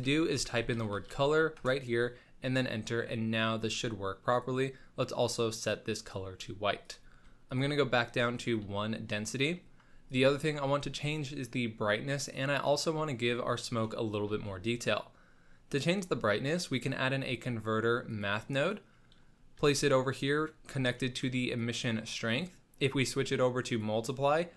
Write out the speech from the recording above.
do is type in the word color right here and then enter, and now this should work properly. Let's also set this color to white. I'm going to go back down to 1 density. The other thing I want to change is the brightness, and I also want to give our smoke a little bit more detail. To change the brightness, we can add in a converter math node, place it over here connected to the emission strength. If we switch it over to multiply,